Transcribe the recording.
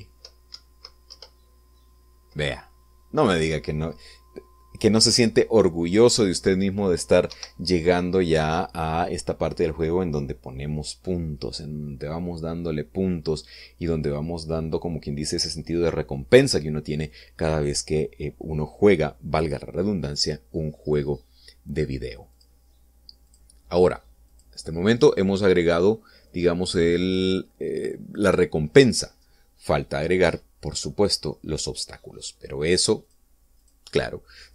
Vea, no me diga que no se siente orgulloso de usted mismo de estar llegando ya a esta parte del juego en donde ponemos puntos, en donde vamos dándole puntos y donde vamos dando, como quien dice, ese sentido de recompensa que uno tiene cada vez que uno juega, valga la redundancia, un juego de video. Ahora, en este momento hemos agregado, digamos, la recompensa. Falta agregar, por supuesto, los obstáculos, pero eso, claro,